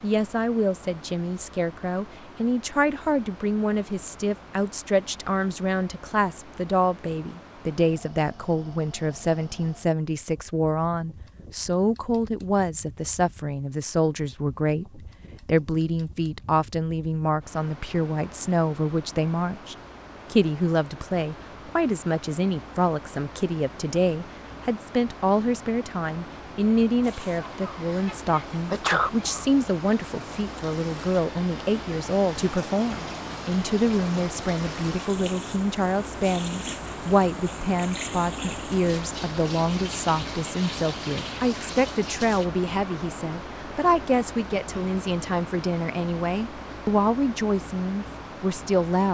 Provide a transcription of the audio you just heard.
"Yes, I will," said Jimmy Scarecrow, and he tried hard to bring one of his stiff, outstretched arms round to clasp the doll baby. The days of that cold winter of 1776 wore on. So cold it was that the suffering of the soldiers were great, their bleeding feet often leaving marks on the pure white snow over which they marched. Kitty, who loved to play quite as much as any frolicsome Kitty of today, had spent all her spare time in knitting a pair of thick woolen stockings, which seems a wonderful feat for a little girl only 8 years old to perform. Into the room there sprang a beautiful little King Charles spaniel, white with tan spots and ears of the longest, softest, and silkiest. "I expect the trail will be heavy," he said, "but I guess we'd get to Lindsay in time for dinner anyway." While rejoicings were still loud,